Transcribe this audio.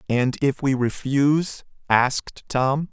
And if we refuse? Asked Tom.